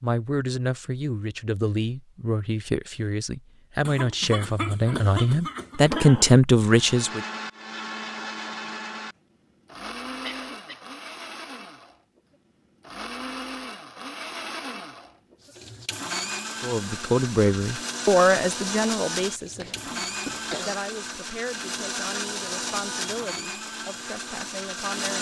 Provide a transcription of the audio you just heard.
My word is enough for you, Richard of the Lee, roared he furiously. Am I not Sheriff of Nottingham? That contempt of riches would... of the code of bravery. Or as the general basis of that I was prepared to take on me the responsibility of trespassing upon their